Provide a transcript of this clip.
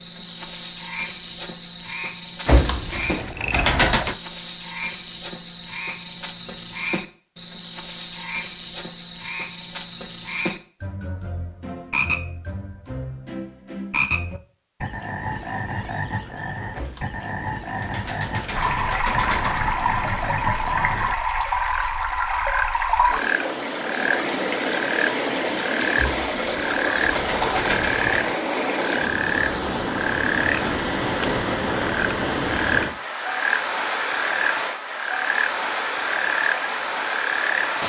(no speech)